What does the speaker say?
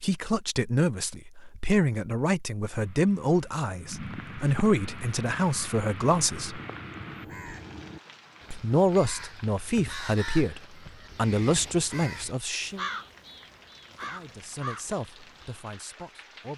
He clutched it nervously, peering at the writing with her dim old eyes, and hurried into the house for her glasses. Nor rust nor thief had appeared, and the lustrous lengths of sheen dyed the sun itself to find spot or